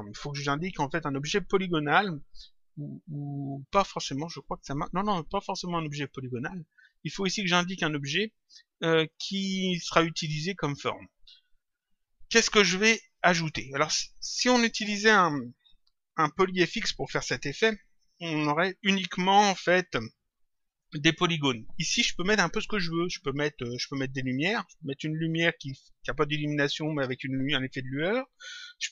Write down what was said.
Il faut que j'indique en fait un objet polygonal ou pas forcément, je crois que ça marche. Non, pas forcément un objet polygonal. Il faut ici que j'indique un objet qui sera utilisé comme forme. Qu'est-ce que je vais ajouter? Alors, si on utilisait un polyfx pour faire cet effet, on aurait uniquement en fait des polygones. Ici, je peux mettre un peu ce que je veux. Je peux mettre des lumières. Je peux mettre une lumière qui n'a pas d'illumination, mais avec un effet de lueur. Je